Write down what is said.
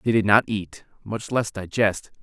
They did not eat, much less digest,